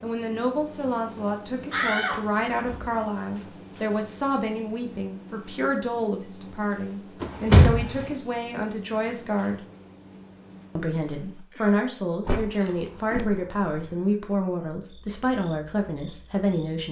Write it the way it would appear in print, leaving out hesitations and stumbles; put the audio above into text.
And when the noble Sir Launcelot took his horse to ride out of Carlisle, there was sobbing and weeping for pure dole of his departing, and so he took his way unto Joyous Gard. Comprehended. For in our souls there germinate far greater powers than we poor mortals, despite all our cleverness, have any notion